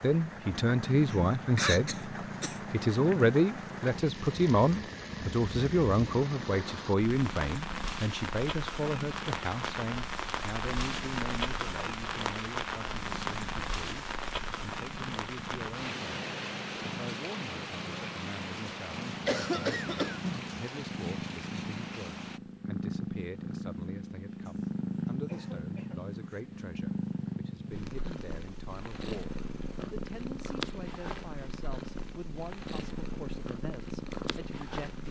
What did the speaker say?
Then he turned to his wife and said, "It is all ready, let us put him on. The daughters of your uncle have waited for you in vain." And she bade us follow her to the house, saying, "Now there need be no more delay, you can marry your cousins as soon as you please, and take them with you to your own home. But I warn my cousins that the man was not our uncle." The headless dwarf listened to his words, and disappeared as suddenly as they had come. Under the stone lies a great treasure, which has been hidden there in time of war. The tendency to identify ourselves with one possible course of events, and to reject the